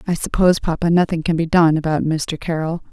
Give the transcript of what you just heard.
I suppose, Papa, nothing can be done about Mr. Carroll.